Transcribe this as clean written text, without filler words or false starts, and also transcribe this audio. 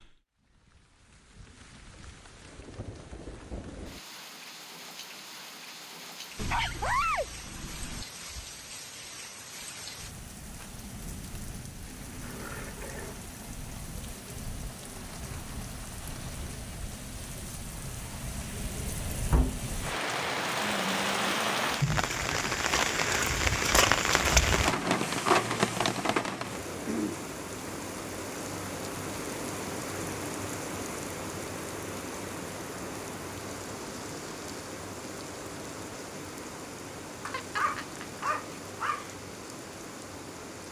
(no speech)